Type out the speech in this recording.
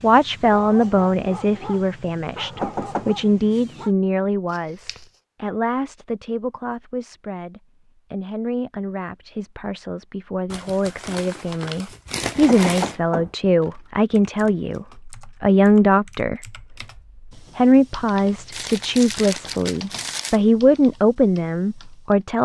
Watch fell on the bone as if he were famished, which indeed he nearly was. At last the tablecloth was spread, and Henry unwrapped his parcels before the whole excited family. He's a nice fellow, too, I can tell you. A young doctor. Henry paused to chew blissfully, but he wouldn't open them or tell